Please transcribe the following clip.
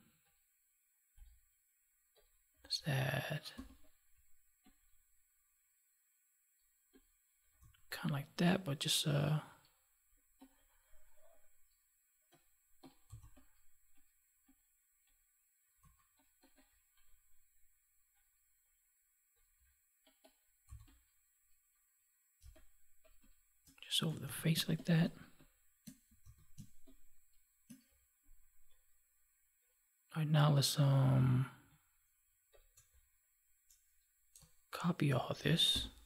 that kind of like that, but just over the face like that. All right, now let's copy all this.